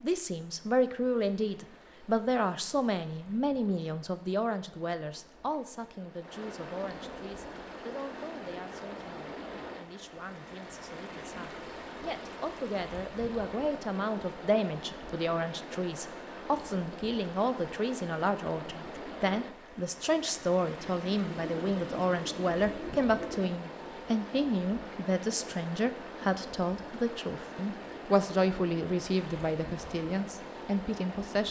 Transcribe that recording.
This seems very cruel indeed, but there are so many, many millions of the orange dwellers, all sucking the juice of orange trees, that although they are so many, and each one drinks so little sap, yet altogether they do a great amount of damage to the orange trees, often killing all the trees in a large orchard. Then the strange story told him by the winged orange dweller came back to him, and he knew that the stranger had told the truth. Was joyfully received by the Castilians, and put in possession